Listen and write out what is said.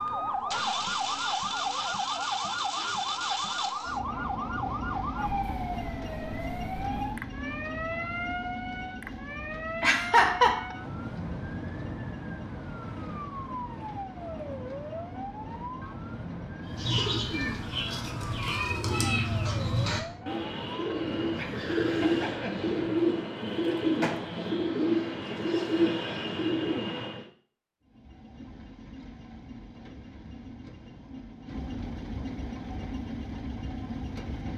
(no speech)